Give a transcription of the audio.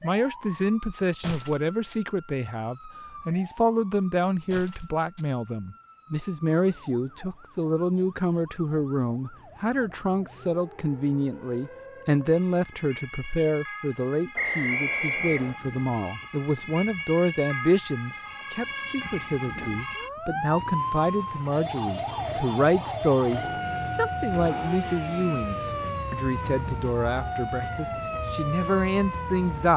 Myers is in possession of whatever secret they have, and he's followed them down here to blackmail them." Mrs. Merrithew took the little newcomer to her room, had her trunk settled conveniently, and then left her to prepare for the late tea which was waiting for them all. It was one of Dora's ambitions, kept secret hitherto, but now confided to Marjorie, to write stories something like Mrs. Ewing's. Marjorie said to Dora after breakfast, "She never hands things up."